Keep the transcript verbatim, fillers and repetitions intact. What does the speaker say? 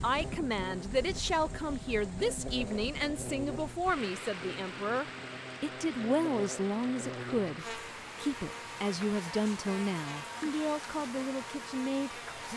I command that it shall come here this evening and sing before me, said the Emperor. It did well as long as it could. Keep it, as you have done till now. Gale called the little kitchen maid.